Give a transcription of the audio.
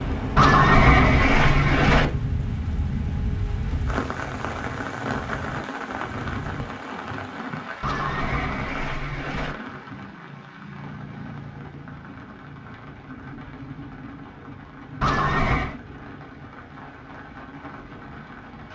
(no speech)